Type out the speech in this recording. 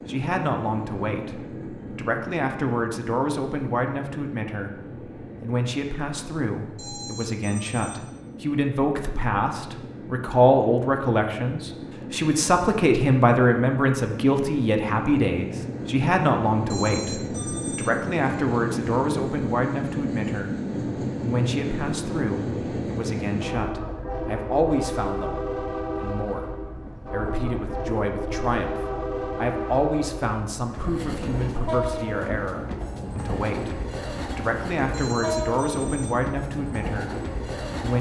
She had not long to wait. Directly afterwards, the door was opened wide enough to admit her, and when she had passed through, it was again shut. He would invoke the past, recall old recollections. She would supplicate him by the remembrance of guilty yet happy days. She had not long to wait. Directly afterwards, the door was opened wide enough to admit her, and when she had passed through, it was again shut. I have always found them, and more. I repeat it with joy, with triumph. I have always found some proof of human perversity or error, and to wait. Directly afterwards, the door was opened wide enough to admit her,